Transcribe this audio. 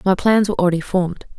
My plans were already formed.